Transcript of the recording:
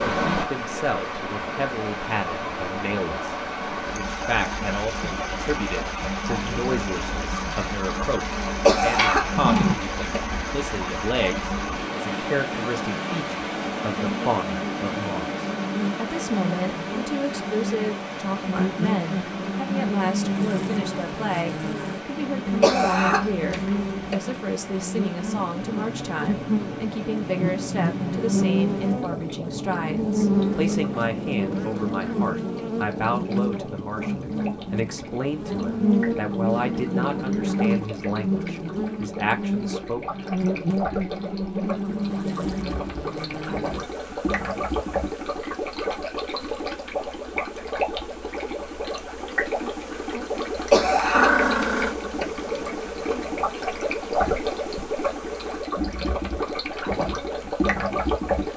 themselves were heavily padded and nailless, which fact had also contributed to the noiselessness of their approach and was common because simplicity of legs is a characteristic feature of the fauna of Mars. At this moment, the two exclusive, chalk-marked men, having at last sort of finished their play, could be heard coming along in the rear, vociferously singing a song to march time, and keeping vigorous step to the same in far-reaching strides. Placing my hand over my heart, I bowed low to the Martian, and explained to him that while I did not understand his language, his actions spoke.